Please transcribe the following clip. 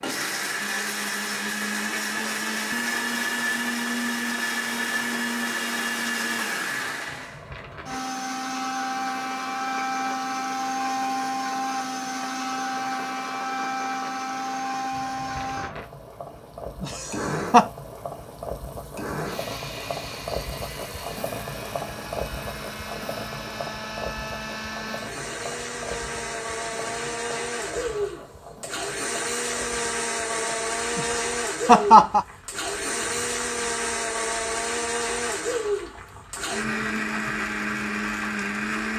(no speech)